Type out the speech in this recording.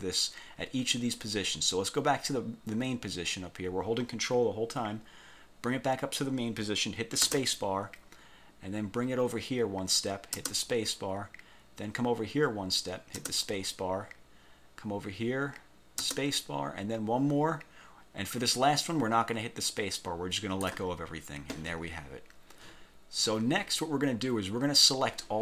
this at each of these positions. So let's go back to the main position up here. We're holding control the whole time. Bring it back up to the main position, hit the space bar, and then bring it over here one step, hit the space bar, then come over here one step, hit the space bar, come over here, space bar, and then one more. And for this last one, we're not going to hit the space bar. We're just going to let go of everything, and there we have it. So next, what we're going to do is we're going to select all